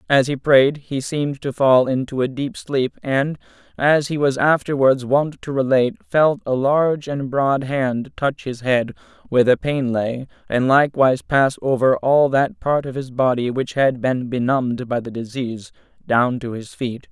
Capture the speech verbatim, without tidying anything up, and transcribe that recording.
As he prayed, he seemed to fall into a deep sleep, and, as he was afterwards wont to relate, felt a large and broad hand touch his head where the pain lay, and likewise pass over all that part of his body which had been benumbed by the disease, down to his feet.